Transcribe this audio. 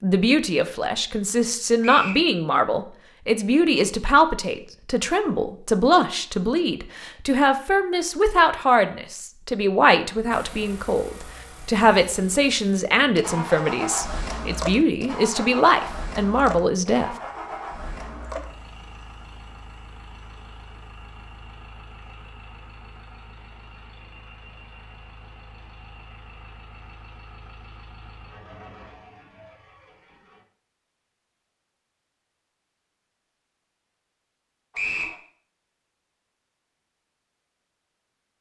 The beauty of flesh consists in not being marble. Its beauty is to palpitate, to tremble, to blush, to bleed, to have firmness without hardness, to be white without being cold, to have its sensations and its infirmities. Its beauty is to be life, and marble is death.